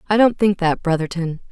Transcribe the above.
I don't think that, Brotherton.